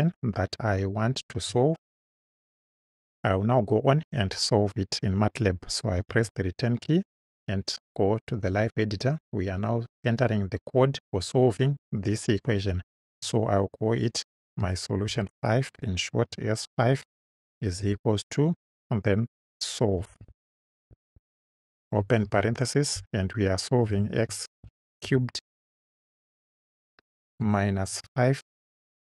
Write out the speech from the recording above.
that I want to solve. I will now go on and solve it in MATLAB. So I press the return key and go to the live editor. We are now entering the code for solving this equation. So I will call it my solution 5, in short S5 is equals to, and then solve. Open parenthesis, and we are solving x cubed minus 5